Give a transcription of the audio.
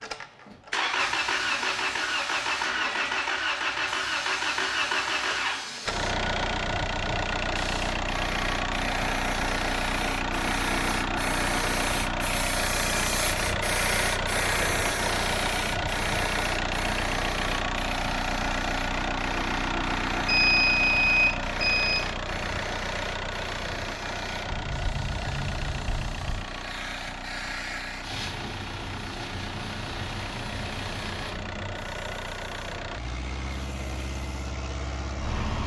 (no speech)